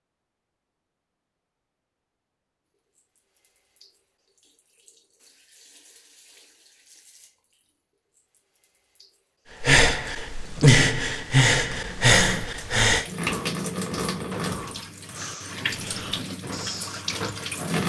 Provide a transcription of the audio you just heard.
(no speech)